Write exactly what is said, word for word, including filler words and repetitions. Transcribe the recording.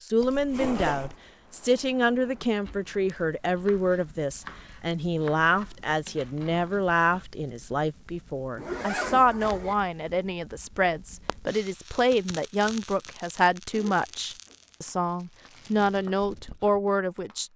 Suleiman bin Daud, sitting under the camphor tree, heard every word of this, and he laughed as he had never laughed in his life before. I saw no wine at any of the spreads, but it is plain that young Brooke has had too much. The song, not a note or word of which